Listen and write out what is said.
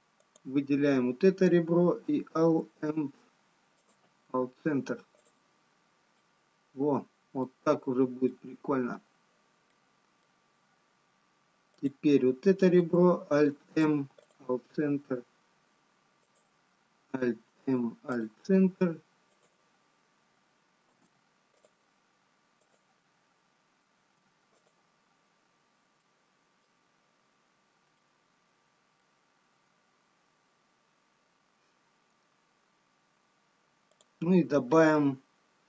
выделяем вот это ребро и центр. Вот так уже будет прикольно. Теперь вот это ребро, Alt-M, Alt-центр, Alt-M, Alt-центр. Ну и добавим